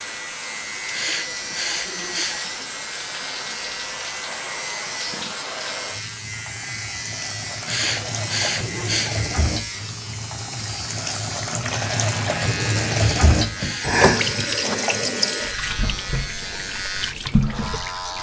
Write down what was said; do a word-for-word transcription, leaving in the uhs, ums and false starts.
(no speech)